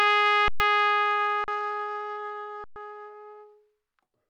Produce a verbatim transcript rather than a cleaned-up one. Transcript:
(no speech)